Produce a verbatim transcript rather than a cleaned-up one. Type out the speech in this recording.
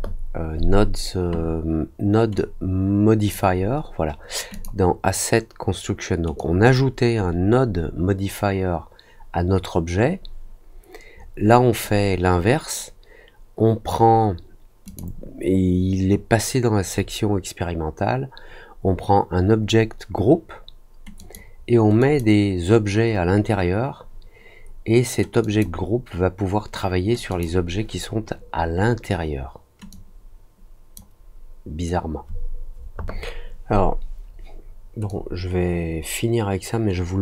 euh, nodes, euh, node modifier, voilà, dans Asset Construction. Donc on ajoutait un node modifier à notre objet. Là on fait l'inverse, on prend, et il est passé dans la section expérimentale, on prend un object group et on met des objets à l'intérieur, et cet object group va pouvoir travailler sur les objets qui sont à l'intérieur, bizarrement. Alors bon, je vais finir avec ça, mais je vous